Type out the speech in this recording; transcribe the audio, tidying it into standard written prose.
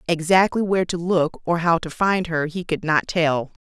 Exactly where to look or how to find her he could not tell.